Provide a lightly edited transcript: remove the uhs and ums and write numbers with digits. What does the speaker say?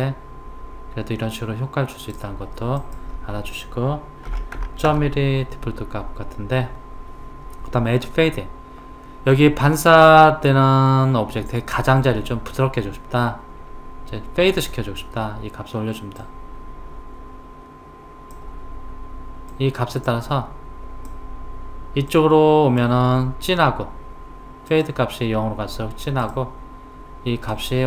그래도 이런 식으로 효과를 줄 수 있다는 것도 알아주시고 0.1이 디폴트 값 같은데, 그 다음에 에지 페이드, 여기 반사되는 오브젝트의 가장자리를 좀 부드럽게 해주고 싶다, 이제 페이드 시켜주고 싶다, 이 값을 올려줍니다. 이 값에 따라서 이쪽으로 오면은 진하고, 페이드 값이 0으로 갈수록 진하고, 이 값이